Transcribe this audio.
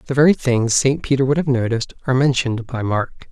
The very things St. Peter would have noticed are mentioned by Mark.